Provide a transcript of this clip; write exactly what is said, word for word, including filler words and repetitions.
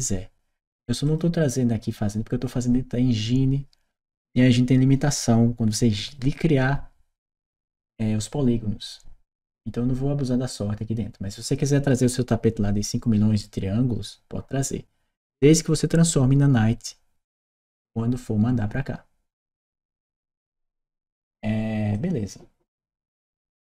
quiser. Eu só não estou trazendo aqui, fazendo, porque eu estou fazendo dentro da engine. E a engine tem limitação quando você criar é, os polígonos. Então eu não vou abusar da sorte aqui dentro. Mas se você quiser trazer o seu tapete lá de cinco milhões de triângulos, pode trazer. Desde que você transforme na Night quando for mandar para cá. É, beleza.